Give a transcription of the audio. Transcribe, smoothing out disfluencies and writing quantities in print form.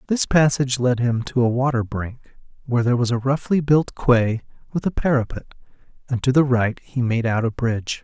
This passage led him to a water brink, where there was a roughly built quay with a parapet, and to the right he made out a bridge.